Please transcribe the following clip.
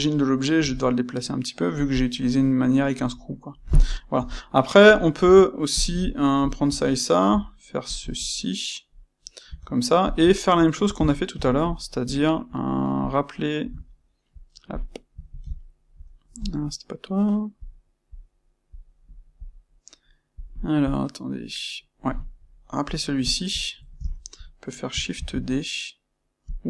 de l'objet, je dois le déplacer un petit peu, vu que j'ai utilisé une manière avec un screw, quoi. Voilà. Après, on peut aussi prendre ça et ça, faire ceci, comme ça, et faire la même chose qu'on a fait tout à l'heure, c'est-à-dire rappeler... Hop. Ah, c'était pas toi. Alors, attendez. Ouais. Rappeler celui-ci. On peut faire Shift D.